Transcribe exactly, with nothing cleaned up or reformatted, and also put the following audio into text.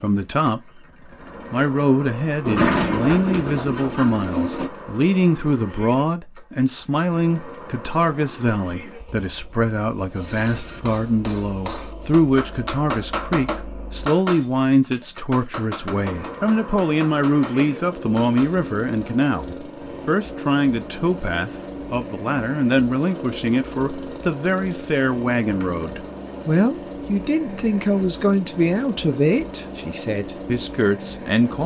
From the top, my road ahead is plainly visible for miles, leading through the broad and smiling Cattargus Valley that is spread out like a vast garden below, through which Cattargus Creek slowly winds its tortuous way. From Napoleon, my route leads up the Maumee River and Canal, first trying the towpath of the latter and then relinquishing it for the very fair wagon road. Well, you didn't think I was going to be out of it, she said. His skirts and